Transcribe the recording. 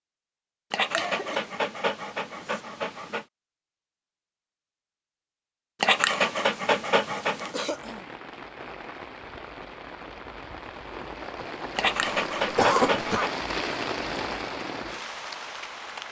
(no speech)